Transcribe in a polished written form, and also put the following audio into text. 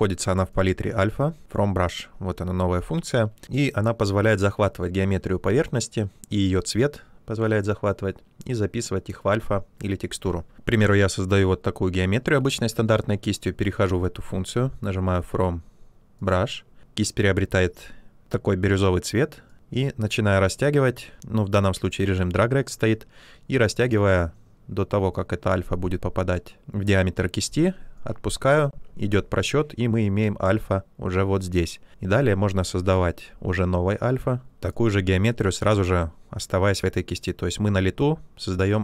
Находится она в палитре Alpha From Brush. Вот она, новая функция. И она позволяет захватывать геометрию поверхности и ее цвет позволяет захватывать и записывать их в альфа или текстуру. К примеру, я создаю вот такую геометрию обычной стандартной кистью, перехожу в эту функцию, нажимаю From Brush. Кисть приобретает такой бирюзовый цвет и начинаю растягивать, ну в данном случае режим Drag Rect стоит, и растягивая до того, как эта альфа будет попадать в диаметр кисти, отпускаю, идет просчет, и мы имеем альфа уже вот здесь. И далее можно создавать уже новой альфа, такую же геометрию, сразу же оставаясь в этой кисти. То есть мы на лету создаем